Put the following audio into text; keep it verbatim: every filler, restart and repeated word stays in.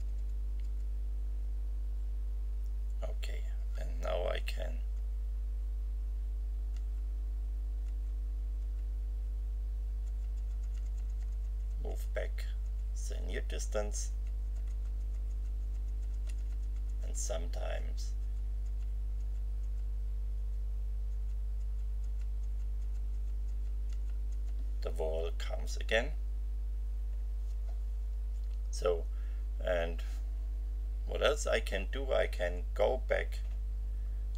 Okay, and now I can move back the near distance, and sometimes the wall comes again. So, and what else I can do? I can go back